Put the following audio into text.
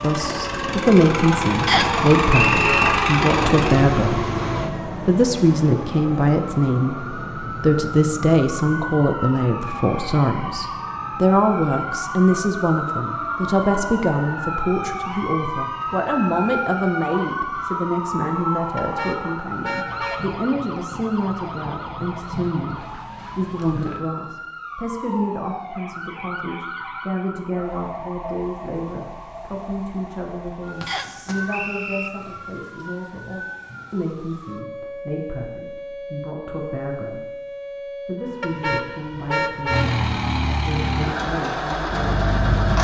With a latency, wait time, what whatever. For this reason it came by its name, though to this day some call it the Lay of the Four Sorrows. There are works, and this is one of them, that are best begun with a portrait of the author. "What a moment of a maid," said the next man who met her to a companion. "The image of a cinematograph entertainment is the one to grasp." Pesco knew the occupants of the cottage, gathered together after their day's labour, talking to each other within, and the rattle of their supper plates was also latency, made perfect, and brought to a fair breath. For this reason it came by its name, though to this day